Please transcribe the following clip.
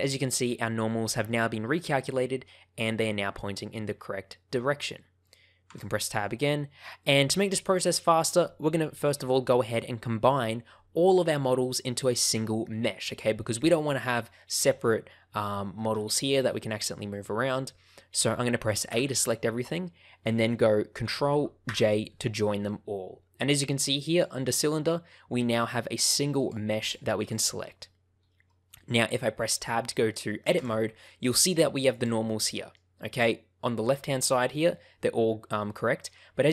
As you can see, our normals have now been recalculated and they are now pointing in the correct direction. We can press tab again, and to make this process faster, we're going to first of all go ahead and combine all of our models into a single mesh, okay, because we don't want to have separate models here that we can accidentally move around. So I'm going to press A to select everything, and then go Control J to join them all. And as you can see here under cylinder, we now have a single mesh that we can select. Now, if I press tab to go to edit mode, you'll see that we have the normals here, okay? On the left-hand side here, they're all correct, but as